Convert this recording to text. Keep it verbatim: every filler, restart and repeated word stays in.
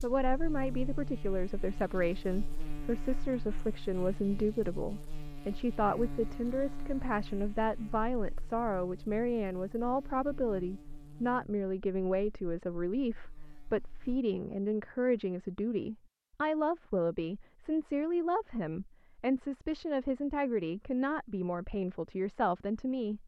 But whatever might be the particulars of their separation, her sister's affliction was indubitable, and she thought with the tenderest compassion of that violent sorrow which Marianne was in all probability not merely giving way to as a relief, but feeding and encouraging as a duty. I love Willoughby, sincerely love him, and suspicion of his integrity cannot be more painful to yourself than to me.